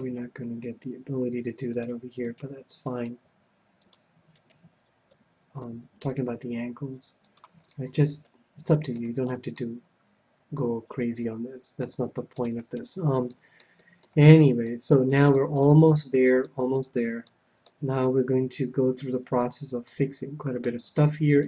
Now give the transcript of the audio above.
We're not going to get the ability to do that over here, but that's fine. Talking about the ankles, it's up to you. You don't have to go crazy on this. That's not the point of this. Anyway, so now we're almost there. Now we're going to go through the process of fixing quite a bit of stuff here.